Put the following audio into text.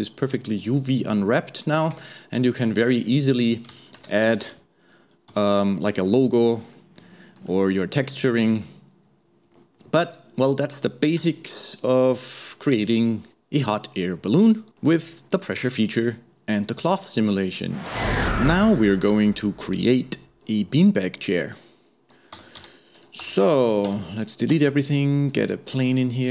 is perfectly UV unwrapped now, and you can very easily add like a logo or your texturing. But, well, that's the basics of creating a hot air balloon with the pressure feature and the cloth simulation. Now we're going to create a beanbag chair. So let's delete everything, get a plane in here.